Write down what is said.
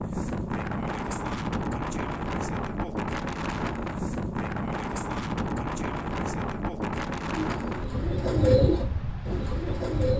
(no speech)